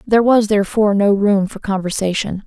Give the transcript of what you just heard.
There was therefore no room for conversation.